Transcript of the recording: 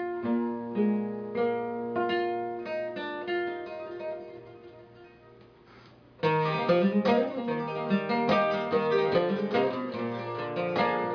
(no speech)